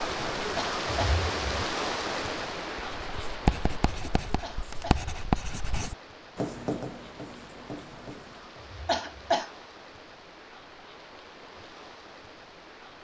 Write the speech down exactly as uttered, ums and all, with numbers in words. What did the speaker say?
(no speech)